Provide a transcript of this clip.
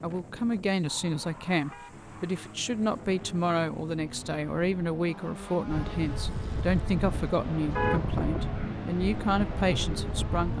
I will come again as soon as I can, but if it should not be tomorrow or the next day, or even a week or a fortnight hence, don't think I've forgotten you," he complained. A new kind of patience had sprung